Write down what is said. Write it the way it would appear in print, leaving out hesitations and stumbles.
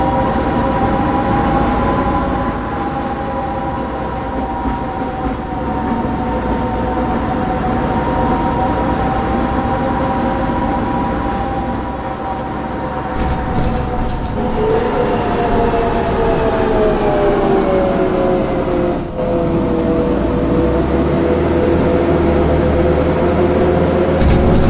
(no speech)